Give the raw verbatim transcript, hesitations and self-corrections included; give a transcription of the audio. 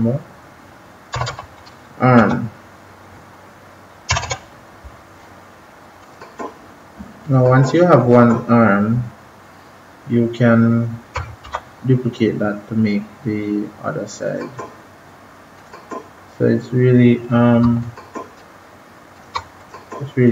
and now once you have one arm, you can duplicate that to make the other side. So it's really um it's really